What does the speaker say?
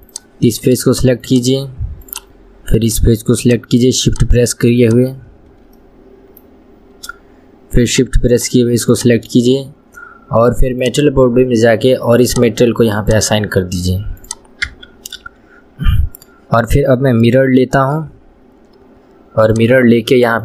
इस पेज को सिलेक्ट कीजिए, फिर इस पेज को सिलेक्ट कीजिए शिफ्ट प्रेस किए हुए, फिर शिफ्ट प्रेस किए हुए इसको सिलेक्ट कीजिए और फिर मटेरियल प्रॉपर्टी में जाके और इस मटेरियल को यहाँ पे असाइन कर दीजिए। और फिर अब मैं मिरर लेता हूँ और मिरर लेके यहाँ